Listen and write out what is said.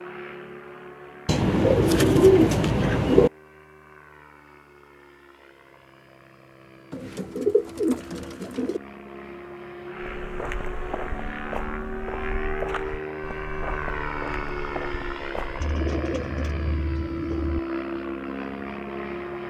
(no speech)